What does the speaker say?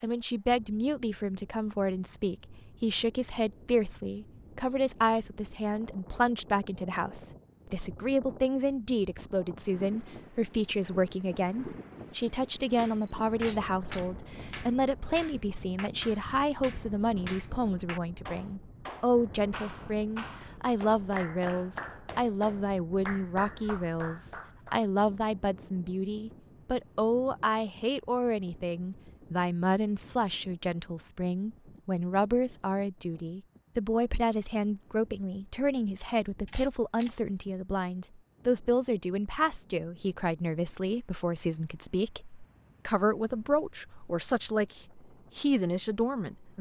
and when she begged mutely for him to come forward and speak, he shook his head fiercely, covered his eyes with his hand, and plunged back into the house. "Disagreeable things indeed," exploded Susan, her features working again. She touched again on the poverty of the household, and let it plainly be seen that she had high hopes of the money these poems were going to bring. "O gentle spring, I love thy rills, I love thy wooden rocky rills, I love thy budsome beauty, but oh, I hate o'er anything thy mud and slush, O gentle spring, when rubbers are a duty." The boy put out his hand gropingly, turning his head with the pitiful uncertainty of the blind. "Those bills are due and past due," he cried nervously, before Susan could speak. "Cover it with a brooch, or such like heathenish adornment,